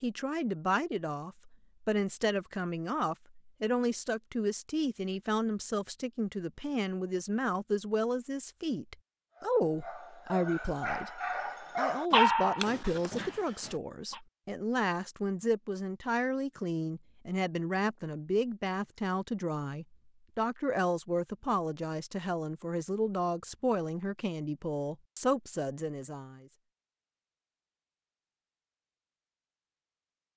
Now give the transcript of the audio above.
He tried to bite it off, but instead of coming off, it only stuck to his teeth, and he found himself sticking to the pan with his mouth as well as his feet. "Oh," I replied. "I always bought my pills at the drugstores." At last, when Zip was entirely clean and had been wrapped in a big bath towel to dry, Dr. Ellsworth apologized to Helen for his little dog spoiling her candy pull, soap suds in his eyes.